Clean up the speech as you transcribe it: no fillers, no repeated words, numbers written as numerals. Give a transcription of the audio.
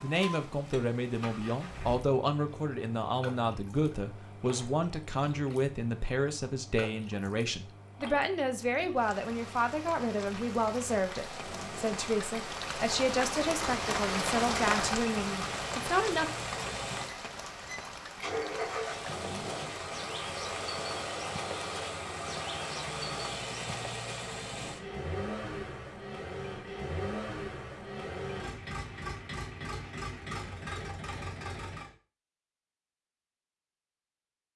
The name of Comte Remy de Morbihan, although unrecorded in the Almanach de Goethe, was one to conjure with in the Paris of his day and generation. The Breton knows very well that when your father got rid of him, he well deserved it, said Teresa, as she adjusted her spectacles and settled down to her knitting. It's not enough.